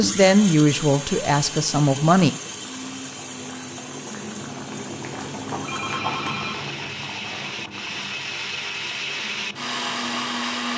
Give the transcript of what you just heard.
It was then usual to ask a sum of money.